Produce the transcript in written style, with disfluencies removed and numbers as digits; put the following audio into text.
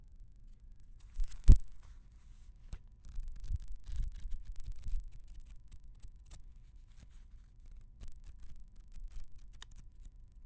(no speech)